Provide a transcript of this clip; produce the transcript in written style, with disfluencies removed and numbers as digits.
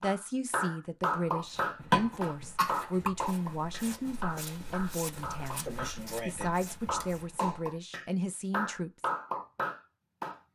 Thus you see that the British, in force, were between Washington's army and Bordentown, besides which there were some British and Hessian troops